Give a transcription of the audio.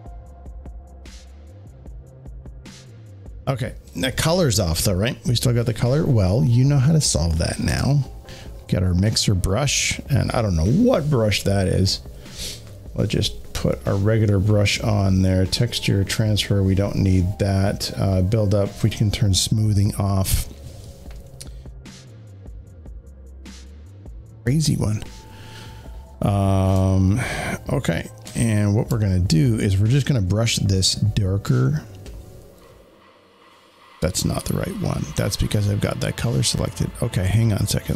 Okay, that color's off though, right? We still got the color. Well, you know how to solve that now. Get our mixer brush, and I don't know what brush that is. We'll just put our regular brush on there. Texture transfer, we don't need that. Build up, we can turn smoothing off. Crazy one. Okay, and what we're gonna do is we're just gonna brush this darker. That's not the right one. That's because I've got that color selected. Okay, hang on a second.